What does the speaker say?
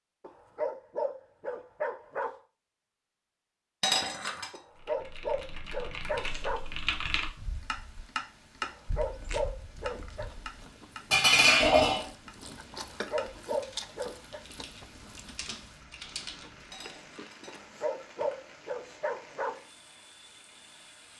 (no speech)